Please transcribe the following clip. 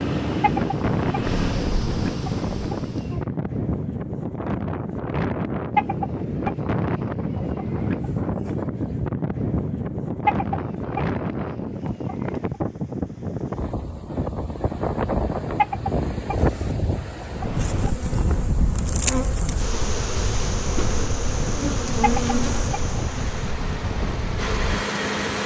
(no speech)